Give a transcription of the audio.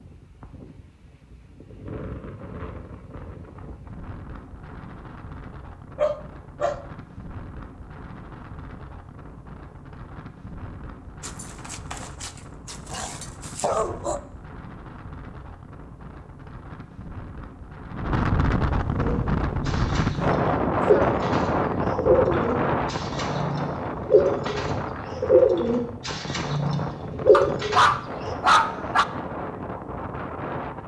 (no speech)